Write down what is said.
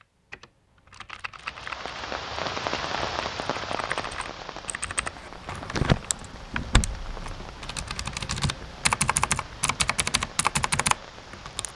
(no speech)